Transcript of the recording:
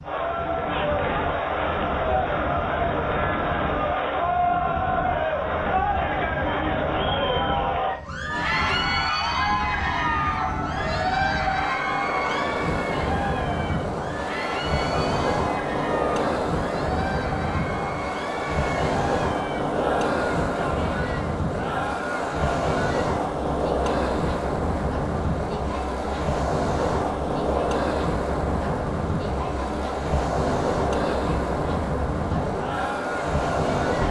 (no speech)